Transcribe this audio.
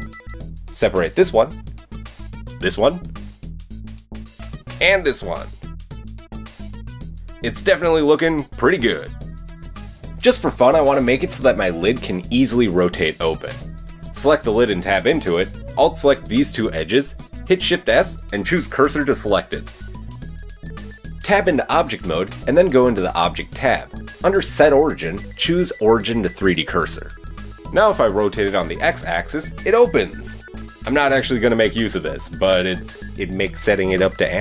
Separate this one, and this one. It's definitely looking pretty good. Just for fun, I want to make it so that my lid can easily rotate open. Select the lid and tab into it, Alt-select these two edges, hit Shift-S, and choose Cursor to select it. Tab into Object Mode, and then go into the Object tab. Under Set Origin, choose Origin to 3D Cursor. Now if I rotate it on the X-axis, it opens! I'm not actually going to make use of this, but it makes setting it up to